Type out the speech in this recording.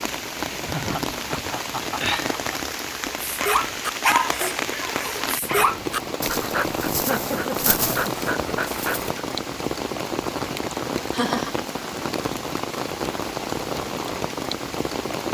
(no speech)